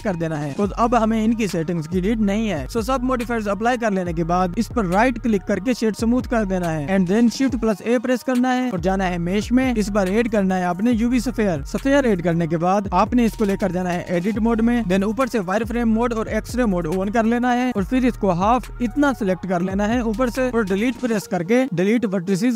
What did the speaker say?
कर देना है। तो अब हमें इनकी सेटिंग्स की नीड नहीं है। सो सब मॉडिफायर्स अप्लाई कर लेने के बाद इस पर राइट क्लिक करके शेड स्मूथ कर देना है एंड देन Shift+A प्रेस करना है और जाना है मेश में। इस बार ऐड करना है आपने यूवी स्फीयर ऐड करने के बाद आपने इसको लेकर जाना है एडिट मोड में। देन ऊपर से वायर फ्रेम मोड और एक्सरे मोड ऑन कर लेना है और फिर इसको हाफ इतना सिलेक्ट कर लेना है ऊपर से और डिलीट प्रेस करके डिलीट वर्टिसेस